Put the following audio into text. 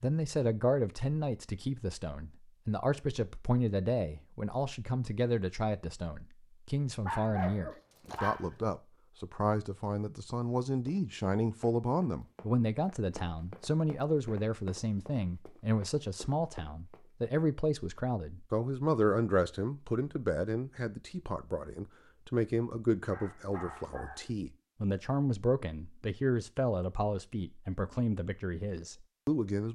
Then they set a guard of 10 knights to keep the stone, and the archbishop appointed a day when all should come together to try at the stone, kings from far and near. Scott looked up, surprised to find that the sun was indeed shining full upon them. But when they got to the town, so many others were there for the same thing, and it was such a small town that every place was crowded. So his mother undressed him, put him to bed, and had the teapot brought in to make him a good cup of elderflower tea. When the charm was broken, the hearers fell at Apollo's feet and proclaimed the victory his. Flew again